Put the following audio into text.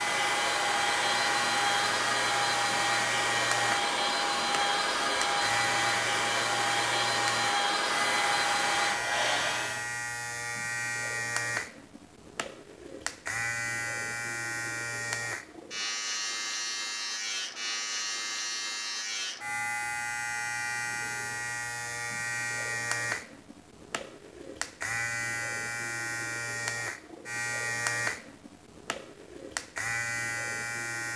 (no speech)